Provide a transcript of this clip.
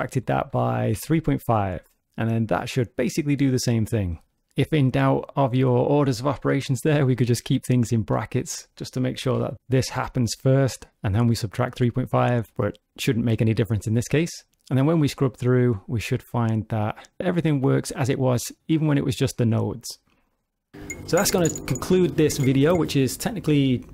subtracted that by 3.5, and then that should basically do the same thing. If in doubt of your orders of operations there, we could just keep things in brackets just to make sure that this happens first, and then we subtract 3.5, but it shouldn't make any difference in this case. And then when we scrub through, we should find that everything works as it was, even when it was just the nodes. So that's going to conclude this video, which is technically